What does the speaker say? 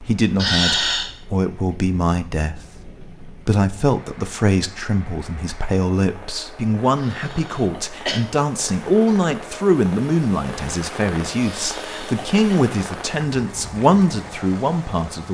He did not add, "or it will be my death," but I felt that the phrase trembled on his pale lips. Being one happy court and dancing all night through in the moonlight as is fairies' use, the king with his attendants wandered through one part of the